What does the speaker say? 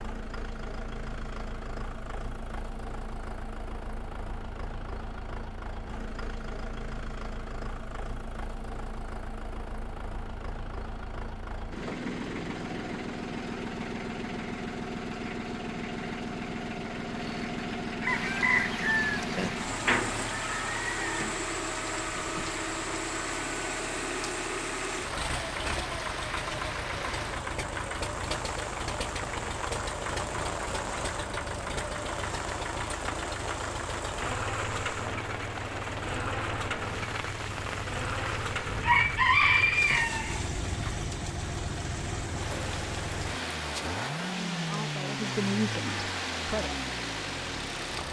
Been using credit.